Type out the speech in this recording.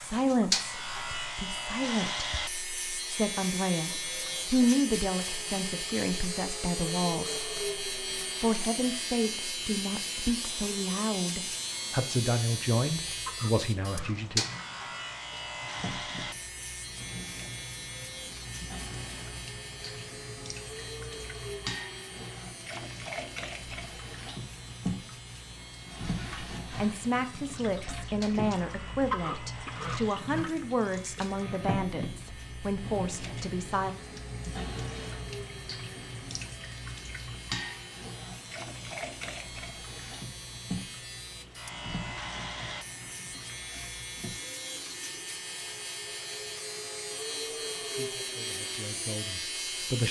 "Silence! Be silent," said Andrea, who knew the delicate sense of hearing possessed by the walls. "For heaven's sake, do not speak so loud." Had Sir Daniel joined, and was he now a fugitive? And smacked his lips in a manner equivalent to 100 words among the bandits when forced to be silent. But the